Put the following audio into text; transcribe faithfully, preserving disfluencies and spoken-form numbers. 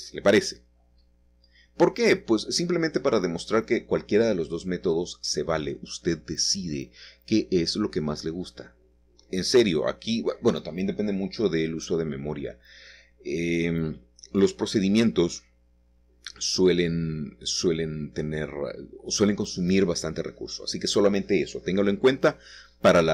¿Le parece? ¿Por qué? Pues simplemente para demostrar que cualquiera de los dos métodos se vale. Usted decide qué es lo que más le gusta. En serio, aquí, bueno, también depende mucho del uso de memoria. Eh, los procedimientos suelen, suelen tener, suelen consumir bastante recurso. Así que solamente eso, téngalo en cuenta para la